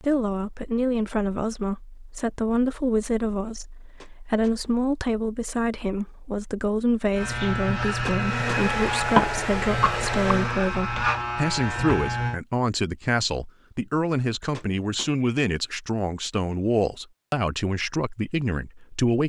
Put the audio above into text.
Illawarra, but nearly in front of Ozma, sat the wonderful Wizard of Oz, and on a small table beside him was the golden vase from Dorothy's broom, into which Scraps had dropped the stolen clover. Passing through it and on to the castle, the Earl and his company were soon within its strong stone walls, allowed to instruct the ignorant, to awaken